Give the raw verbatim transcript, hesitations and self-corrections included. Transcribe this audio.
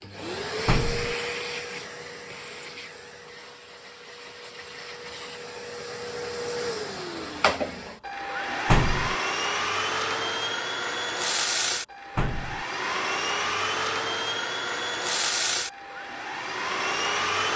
(no speech)